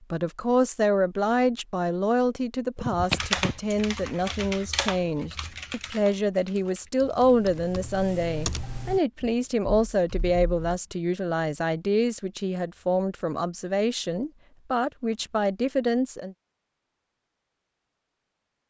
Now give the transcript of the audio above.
But of course they were obliged by loyalty to the past to pretend that nothing was changed. It pleasured that he was still older than the Sunday, and it pleased him also to be able thus to utilize ideas which he had formed from observation, but which by diffidence and